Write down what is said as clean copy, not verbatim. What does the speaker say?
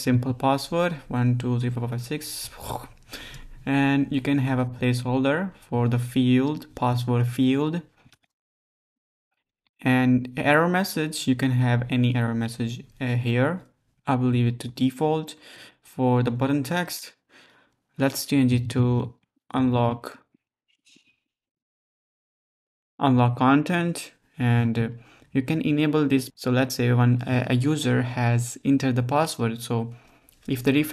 simple password 1 2 3 4 5 6, and you can have a placeholder for the field, password field. And error message, you can have any error message here. I will leave it to default. For the button text, let's change it to unlock content, and you can enable this. So let's say when a user has entered the password, so if the